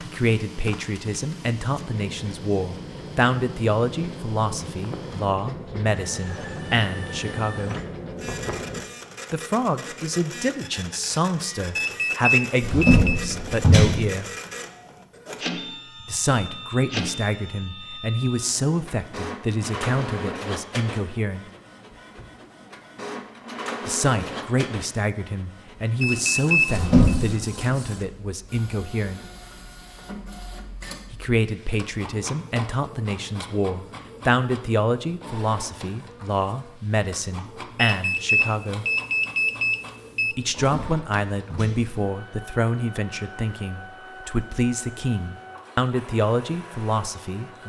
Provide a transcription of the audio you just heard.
created patriotism and taught the nation's war, founded theology, philosophy, law, medicine, and Chicago. The frog is a diligent songster, having a good voice but no ear. The sight greatly staggered him, and he was so affected that his account of it was incoherent. The sight greatly staggered him, and he was so affected that his account of it was incoherent. He created patriotism and taught the nation's war, founded theology, philosophy, law, medicine, and Chicago. Each dropped one eyelid when before the throne he ventured thinking, 'twould please the king, founded theology, philosophy,